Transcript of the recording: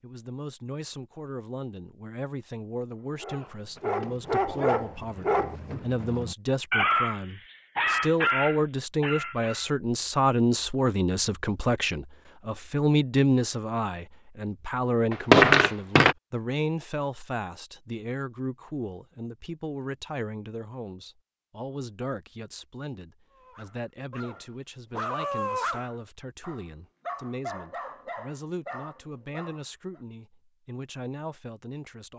It was the most noisome quarter of London, where everything wore the worst impress of the most deplorable poverty, and of the most desperate crime. Still all were distinguished by a certain sodden swarthiness of complexion, a filmy dimness of eye, and pallor and compression of lip. The rain fell fast, the air grew cool, and the people were retiring to their homes. All was dark, yet splendid, as that ebony to which has been likened the style of Tertullian. Amazement, resolute not to abandon a scrutiny in which I now felt an interest